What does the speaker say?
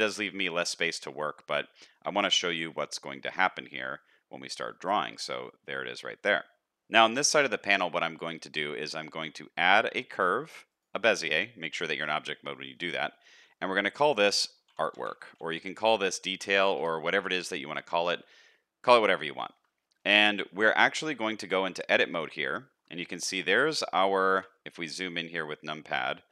does leave me less space to work, but I want to show you what's going to happen here when we start drawing. So there it is right there. Now on this side of the panel, what I'm going to do is I'm going to add a curve, a Bezier. Make sure that you're in object mode when you do that. And we're going to call this artwork, or you can call this detail, or whatever it is that you want to call it. Call it whatever you want. And we're actually going to go into edit mode here. And you can see there's our, if we zoom in here with numpad,